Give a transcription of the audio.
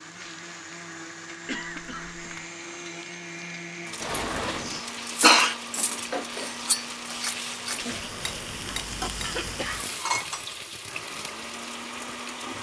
(no speech)